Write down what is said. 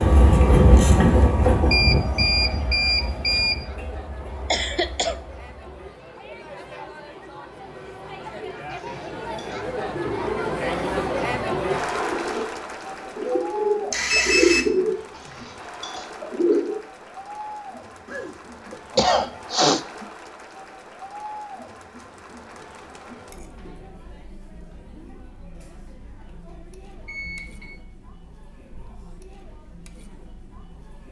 (no speech)